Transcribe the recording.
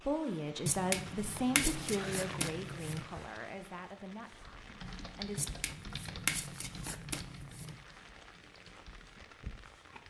Foliage is of the same peculiar gray-green color as that of the nut pine, and is